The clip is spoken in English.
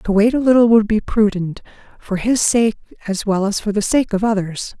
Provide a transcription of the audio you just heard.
To wait a little would be prudent, for his sake as well as for the sake of others.